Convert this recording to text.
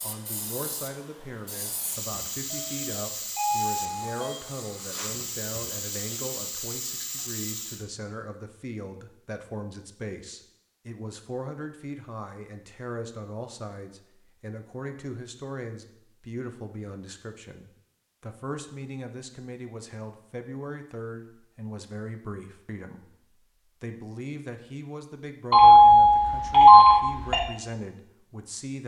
On the north side of the pyramid, about 50 feet up, there is a narrow tunnel that runs down at an angle of 26 degrees to the center of the field that forms its base. It was 400 feet high and terraced on all sides, and according to historians, beautiful beyond description. The first meeting of this committee was held February 3rd and was very brief. Freedom. They believed that he was the big brother and that the country that he represented would see that